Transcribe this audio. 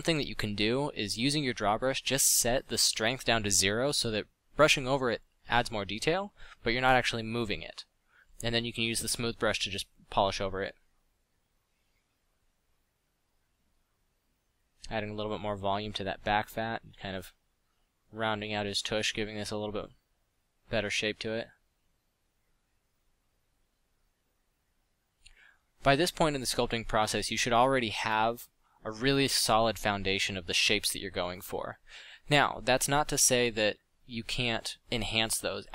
thing that you can do is, using your draw brush, just set the strength down to 0 so that brushing over it adds more detail, but you're not actually moving it. And then you can use the smooth brush to just polish over it. Adding a little bit more volume to that back fat, kind of rounding out his tush, giving this a little bit better shape to it. By this point in the sculpting process, you should already have a really solid foundation of the shapes that you're going for. Now, that's not to say that you can't enhance those